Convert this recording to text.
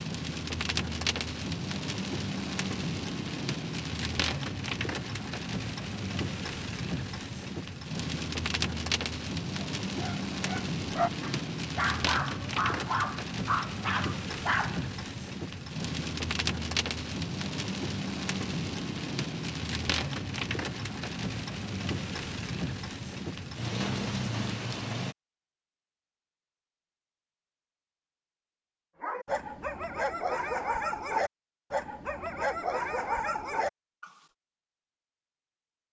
(no speech)